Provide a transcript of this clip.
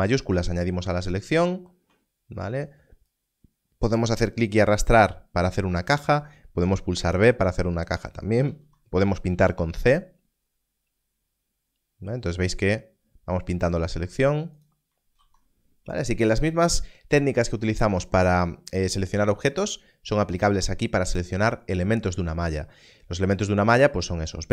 mayúsculas añadimos a la selección, ¿vale? Podemos hacer clic y arrastrar para hacer una caja, podemos pulsar B para hacer una caja también, podemos pintar con C, ¿vale? Entonces veis que vamos pintando la selección, ¿vale? Así que las mismas técnicas que utilizamos para seleccionar objetos son aplicables aquí para seleccionar elementos de una malla. Los elementos de una malla pues son esos.